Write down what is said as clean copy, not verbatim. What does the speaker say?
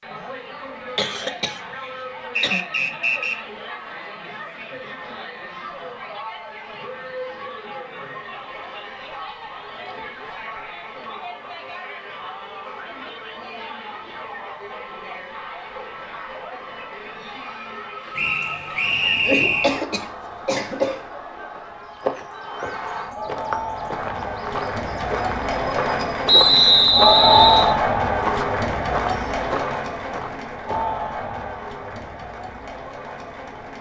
(no speech)